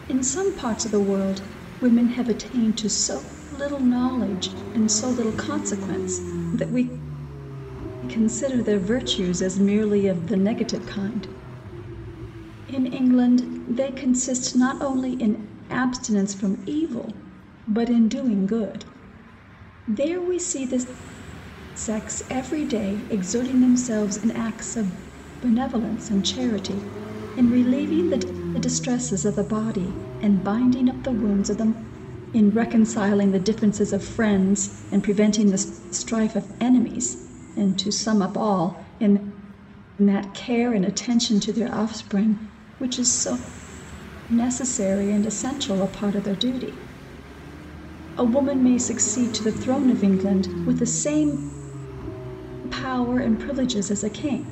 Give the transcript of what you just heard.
In some parts of the world, women have attained to so little knowledge and so little consequence that we consider their virtues as merely of the negative kind. In England, they consist not only in abstinence from evil, but in doing good. There we see the sex every day exerting themselves in acts of benevolence and charity, in relieving the distresses of the body and binding up the wounds of the, in reconciling the differences of friends and preventing the strife of enemies, and to sum up all, in that care and attention to their offspring, which is so necessary and essential a part of their duty. A woman may succeed to the throne of England with the same power and privileges as a king.